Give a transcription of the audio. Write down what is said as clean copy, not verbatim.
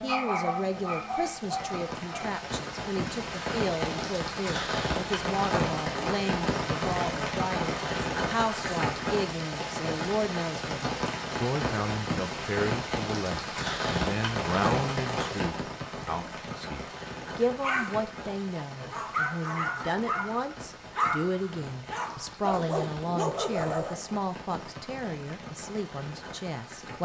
He was a regular Christmas tree of contraptions when he took the field in full clear, with his water bottle, lanyard, revolver, riding dress, housewife, giggling, say Lord knows what else. Troy found himself carried to the left, and then round in sweep out to sea. Give 'em what they know, and when you've done it once, do it again. Sprawling in a long chair with a small fox terrier asleep on his chest,